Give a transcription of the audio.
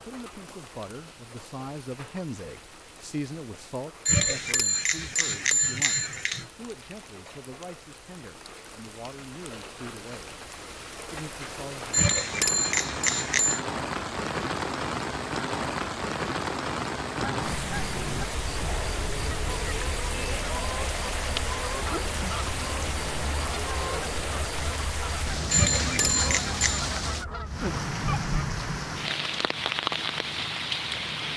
Put in a piece of butter of the size of a hen's egg. Season it with salt, pepper, and sweet herbs if you like. Do it gently till the rice is tender and the water nearly stewed away. Put in the